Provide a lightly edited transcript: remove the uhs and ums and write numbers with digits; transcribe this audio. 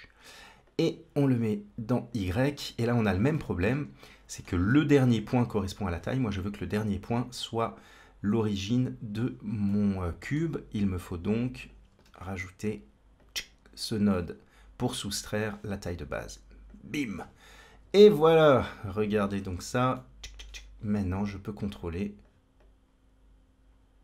Et on le met dans Y, et là on a le même problème, c'est que le dernier point correspond à la taille. Moi je veux que le dernier point soit l'origine de mon cube. Il me faut donc rajouter ce node pour soustraire la taille de base. Bim! Et voilà, regardez donc ça. Maintenant je peux contrôler